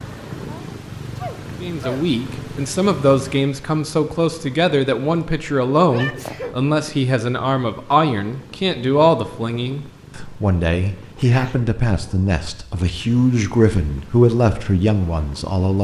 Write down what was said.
games a week, and some of those games come so close together that one pitcher alone, unless he has an arm of iron, can't do all the flinging. One day, he happened to pass the nest of a huge griffin who had left her young ones all alone.